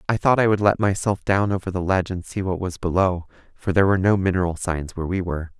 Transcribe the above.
I thought I would let myself down over the ledge and see what was below, for there were no mineral signs where we were.